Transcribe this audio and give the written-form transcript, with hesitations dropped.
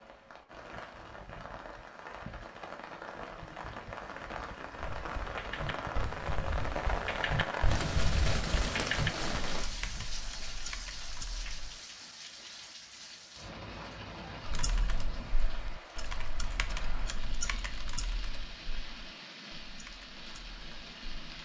(no speech)